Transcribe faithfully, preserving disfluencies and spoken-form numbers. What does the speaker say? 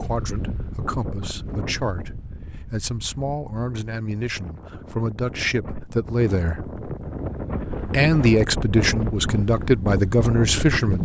quadrant, a compass, a chart, and some small arms and ammunition from a Dutch ship that lay there. And the expedition was conducted by the governor's fishermen.